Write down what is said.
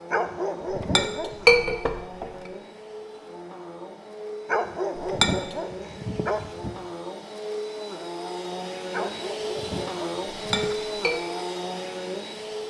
(no speech)